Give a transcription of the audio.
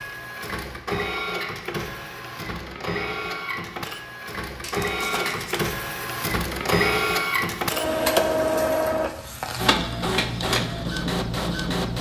(no speech)